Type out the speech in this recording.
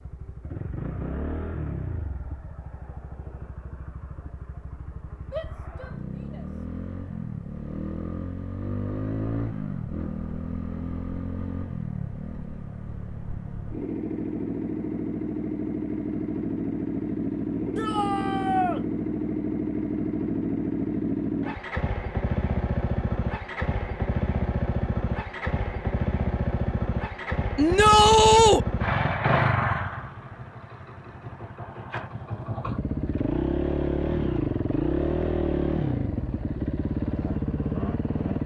No!